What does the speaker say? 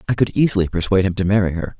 I could easily persuade him to marry her.